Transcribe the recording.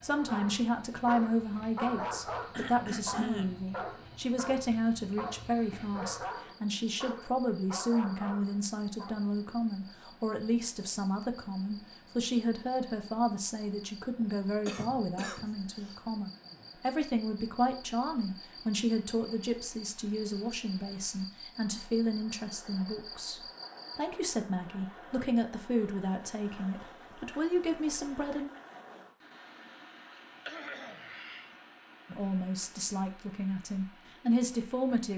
Sometimes she had to climb over high gates, but that was a small evil. She was getting out of reach very fast, and she should probably soon come within sight of Dunlow Common, or at least of some other common, for she had heard her father say that you couldn't go very far without coming to a common. Everything would be quite charming when she had taught the gypsies to use a washing basin, and to feel an interest in books. "Thank you," said Maggie, looking at the food without taking it, "but will you give me some bread and—" almost disliked looking at him, and his deformity